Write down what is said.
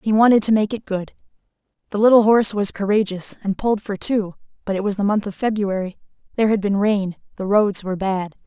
He wanted to make it good. The little horse was courageous and pulled for 2, but it was the month of February. There had been rain, the roads were bad.